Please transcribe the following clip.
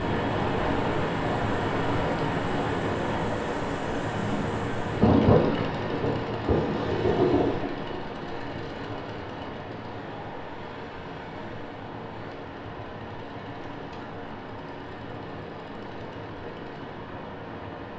(no speech)